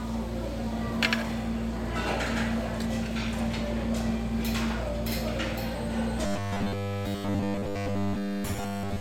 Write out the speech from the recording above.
(no speech)